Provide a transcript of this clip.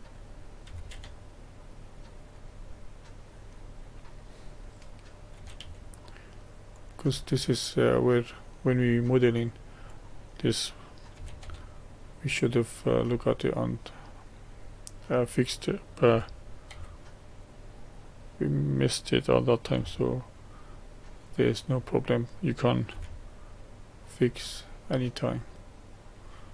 because this is where when we modeling this we should have looked at it and fixed it, but we missed it all that time, so there's no problem. You can fix anytime.